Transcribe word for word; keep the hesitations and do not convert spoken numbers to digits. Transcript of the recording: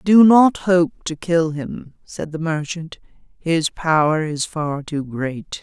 "Do not hope to kill him," said the merchant. "His power is far too great."